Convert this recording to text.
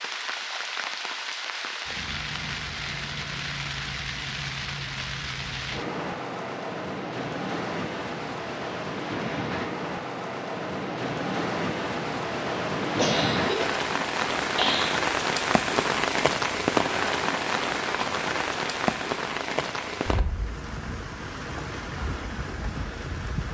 (no speech)